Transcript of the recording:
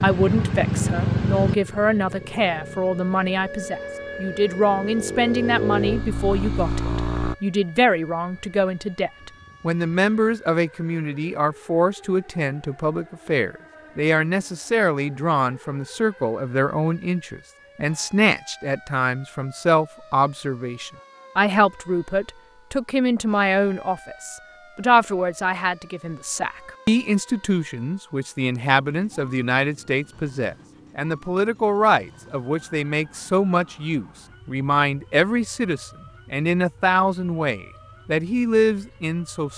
I wouldn't vex her, nor give her another care for all the money I possess. You did wrong in spending that money before you got it. You did very wrong to go into debt. When the members of a community are forced to attend to public affairs, they are necessarily drawn from the circle of their own interests and snatched at times from self-observation. I helped Rupert, took him into my own office, but afterwards I had to give him the sack. Key institutions which the inhabitants of the United States possess, and the political rights of which they make so much use, remind every citizen, and in 1,000 ways, that he lives in society.